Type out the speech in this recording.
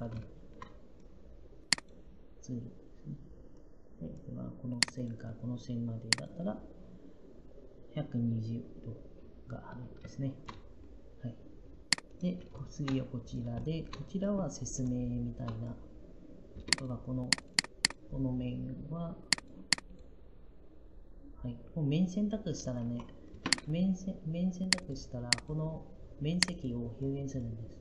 次ですね。ではこの線からこの線までだったら120度があるんですね。はい。で、次はこちらで、こちらは説明みたいなことがこの面は、はい、もう面選択したらね、面選択したらこの面積を表現するんです。